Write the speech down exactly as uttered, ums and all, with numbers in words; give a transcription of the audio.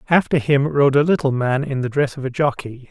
After him rode a little man in the dress of a jockey.